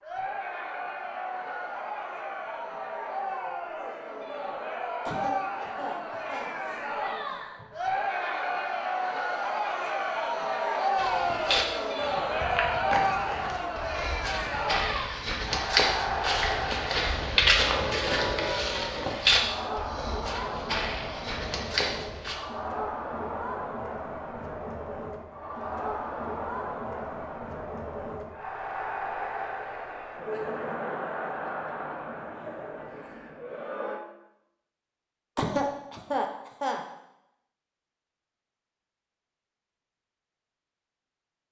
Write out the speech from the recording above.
(no speech)